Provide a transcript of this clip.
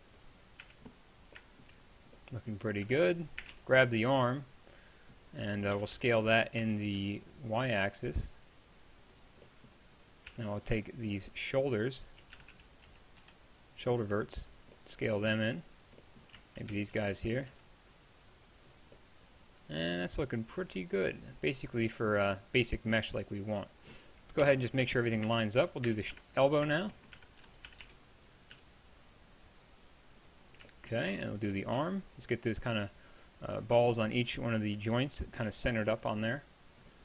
Looking pretty good. Grab the arm, and we'll scale that in the y-axis. Now I'll take these shoulder verts, scale them in. Maybe these guys here. And that's looking pretty good, basically for basic mesh like we want. Let's go ahead and just make sure everything lines up. We'll do the elbow now. Okay, and we'll do the arm. Let's get those kind of balls on each one of the joints kind of centered up on there.